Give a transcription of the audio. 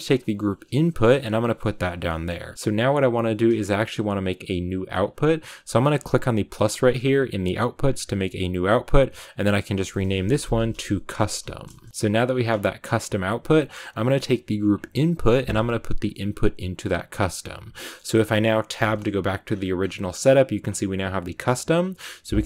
take the group input and I'm going to put that down there. So now what I want to do is I actually want to make a new output. So I'm going to click on the plus right here in the outputs to make a new output, and then I can just rename this one to custom. So now that we have that custom output, I'm going to take the group input and I'm going to put the input into that custom. So if I now tab to go back to the original setup, you can see we now have the custom. So we